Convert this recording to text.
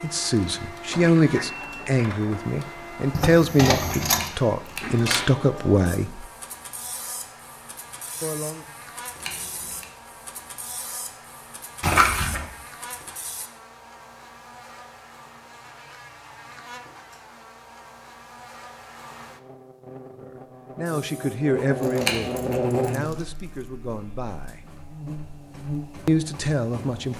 It's Susan. She only gets angry with me and tells me not to talk in a stuck-up way. For a long Now she could hear every word. Now the speakers were gone by. News to tell of much importance.